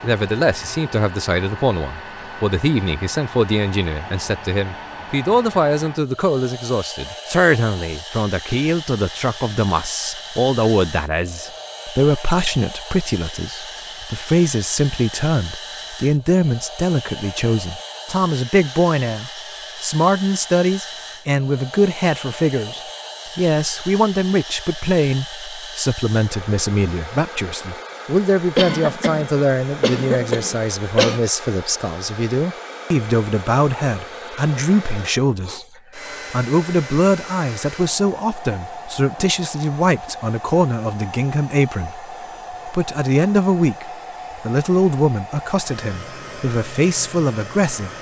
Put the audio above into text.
Nevertheless, he seemed to have decided upon one. For that evening, he sent for the engineer and said to him, "Feed all the fires until the coal is exhausted." "Certainly, from the keel to the truck of the muss. All the wood, that is." They were passionate, pretty letters. The phrases simply turned, the endearments delicately chosen. Tom is a big boy now, smart in his studies, and with a good head for figures. "Yes, we want them rich, but plain," supplemented Miss Amelia rapturously. "Will there be plenty of time to learn the new exercise before Miss Phillips comes if you do?" Heaved over the bowed head and drooping shoulders, and over the blurred eyes that were so often surreptitiously wiped on the corner of the gingham apron. But at the end of a week, the little old woman accosted him with a face full of aggressive